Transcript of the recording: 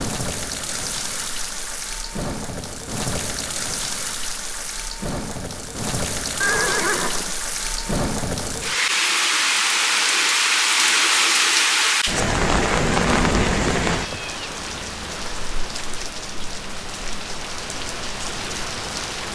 (no speech)